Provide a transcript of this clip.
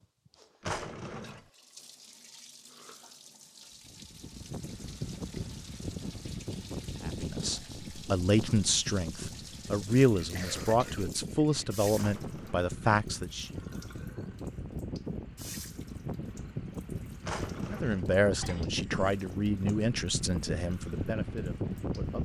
A latent strength, a realism that's brought to its fullest development by the facts that rather embarrassed him when she tried to read new interests into him for the benefit of what